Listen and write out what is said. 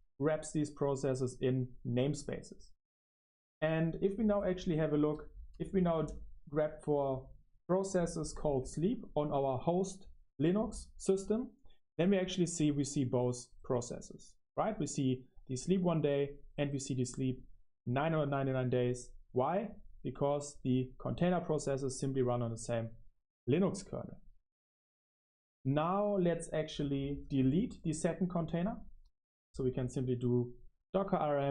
wraps these processes in namespaces. And if we now actually have a look, if we now grab for processes called sleep on our host Linux system, then we actually see both processes, right? We see the sleep 1 day and we see the sleep 999 days. Why? Because the container processes simply run on the same Linux kernel. Now let's actually delete the second container. So we can simply do docker rm